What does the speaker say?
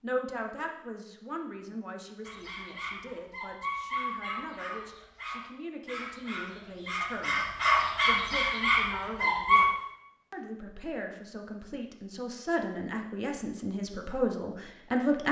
No doubt that was one reason why she received me as she did, but she had another which she communicated to me in the plainest terms: the difference in our rank of life. Hardly prepared for so complete and so sudden an acquiescence in his proposal, and looked